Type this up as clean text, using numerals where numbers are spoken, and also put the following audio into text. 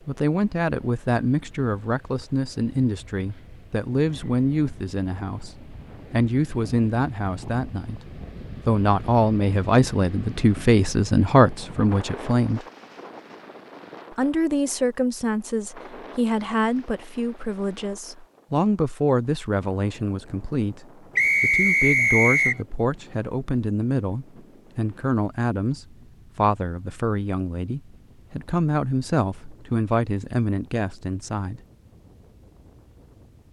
But they went at it with that mixture of recklessness and industry that lives when youth is in a house. And youth was in that house that night, though not all may have isolated the two faces and hearts from which it flamed. Under these circumstances, he had had but few privileges. Long before this revelation was complete, the two big doors of the porch had opened in the middle, and Colonel Adams, father of the furry young lady, had come out himself to invite his eminent guest inside.